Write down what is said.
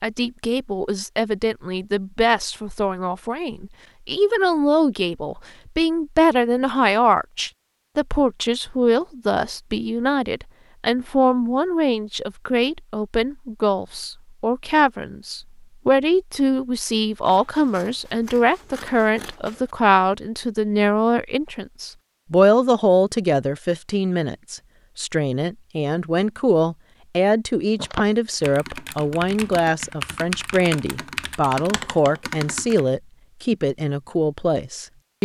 A deep gable is evidently the best for throwing off rain, even a low gable being better than a high arch. The porches will thus be united, and form one range of great open gulfs, or caverns, ready to receive all comers and direct the current of the crowd into the narrower entrance. Boil the whole together 15 minutes. Strain it, and, when cool, add to each pint of syrup a wineglass of French brandy. Bottle, cork, and seal it. Keep it in a cool place.